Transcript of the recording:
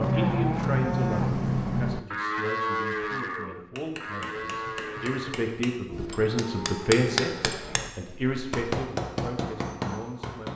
Indian Train to London. Passenger spares within between all planes, irrespective of the presence of the fare sex and irrespective of protested non-smoking